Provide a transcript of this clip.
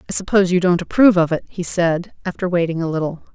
"I suppose you don't approve of it," he said, after waiting a little.